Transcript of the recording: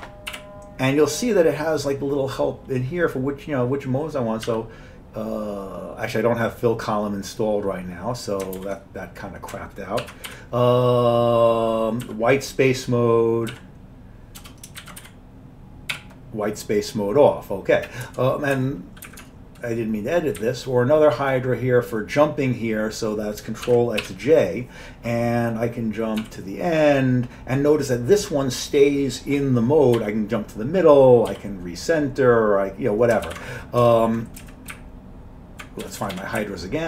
And you'll see that it has like the little help in here for which, you know, which modes I want. So actually I don't have fill column installed right now, so that kind of crapped out. White space mode off. Okay. And I didn't mean to edit this, or another Hydra here for jumping here, so that's Control-XJ, and I can jump to the end, and notice that this one stays in the mode. I can jump to the middle, I can recenter, you know, whatever. Let's find my Hydras again.